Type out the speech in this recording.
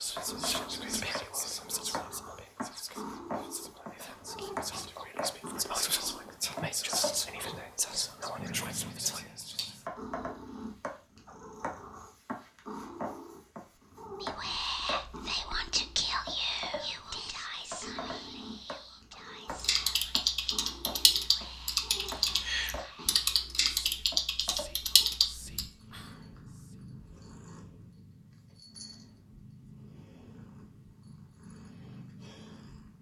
(no speech)